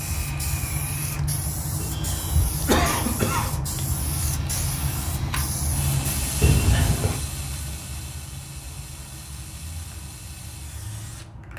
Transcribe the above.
(no speech)